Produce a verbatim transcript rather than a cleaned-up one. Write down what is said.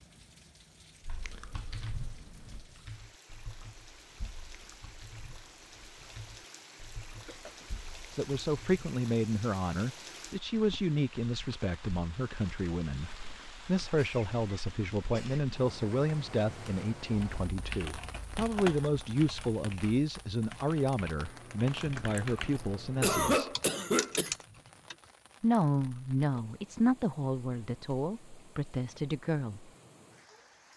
that was so frequently made in her honor that she was unique in this respect among her countrywomen. Miss Herschel held this official appointment until Sir William's death in eighteen twenty-two. Probably the most useful of these is an areometer, mentioned by her pupil Synesius. No, no, it's not the whole world at all, protested the girl.